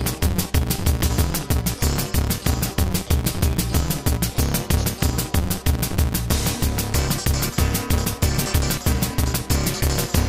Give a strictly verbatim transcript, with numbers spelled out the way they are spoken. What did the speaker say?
(no speech)